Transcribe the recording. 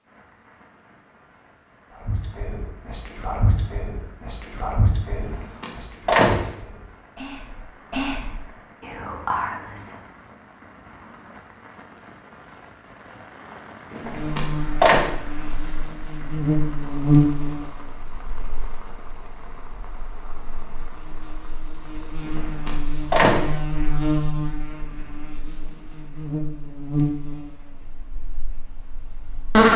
Mystery Forest View, Mystery Forest View, Mystery Forest View. You are listening.